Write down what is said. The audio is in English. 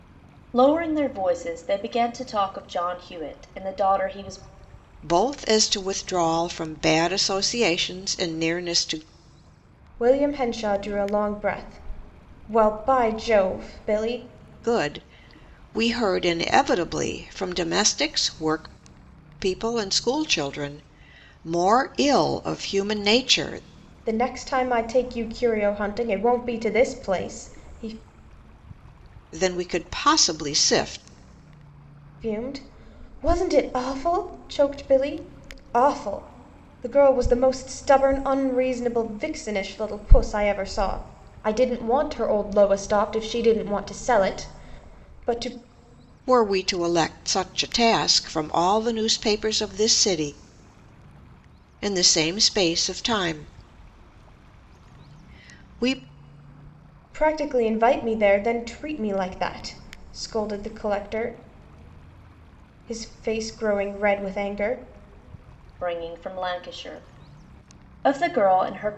Lowering their voices, they began to talk of John Hewett and the daughter he was, both as to withdrawal from bad associations and nearness to. William Henshaw drew a long breath. Well, by Jove, Billy. Good. We heard inevitably from domestics, work people, and school children more ill of human nature. The next time I take you curio hunting, it won't be to this place. Than we could possibly sift. Fumed. Wasn't it awful? Choked Billy. Awful. The girl was the most stubborn, unreasonable, vixenish little puss I ever saw. I didn't want her old Lowestoft if she didn't want to sell it. But were we to elect such a task from all the newspapers of this city in the same space of time, we practically invite me there, then treat me like that, scolded the collector, his face growing red with anger. Bringing from Lancashire. Of the girl and her